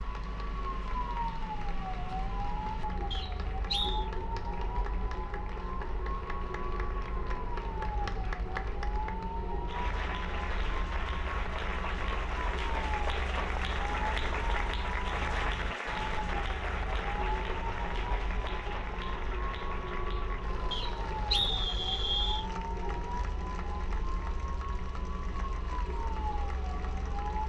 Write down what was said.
(no speech)